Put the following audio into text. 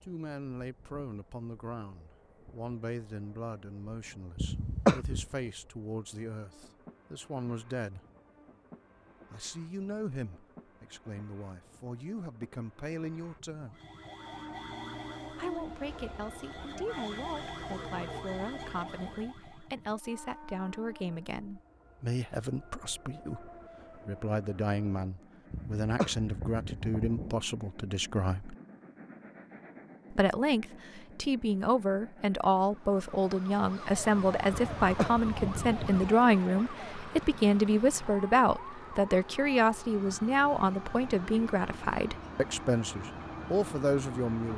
Two men lay prone upon the ground, one bathed in blood and motionless, with his face towards the earth. This one was dead. "I see you know him," exclaimed the wife, "for you have become pale in your turn." "I won't break it, Elsie. Indeed I won't," replied Flora confidently, and Elsie sat down to her game again. "May heaven prosper you," replied the dying man, with an accent of gratitude impossible to describe. But at length, tea being over, and all, both old and young, assembled as if by common consent in the drawing-room, it began to be whispered about that their curiosity was now on the point of being gratified. "Expenses, all for those of your mules."